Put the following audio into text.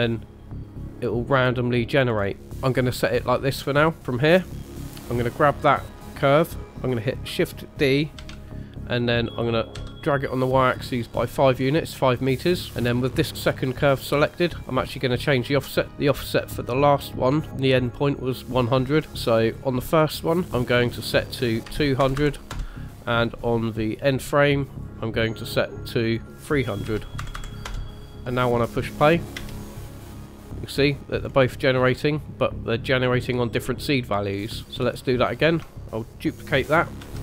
and it will randomly generate. I'm going to set it like this for now from here. I'm going to grab that curve, I'm going to hit Shift D, and then I'm going to drag it on the y-axis by 5 units, 5 meters, and then with this second curve selected, I'm actually going to change the offset. The offset for the last one, the end point, was 100, so on the first one I'm going to set to 200, and on the end frame I'm going to set to 300. And now when I push play, you see that they're both generating, but they're generating on different seed values. So let's do that again. I'll duplicate that,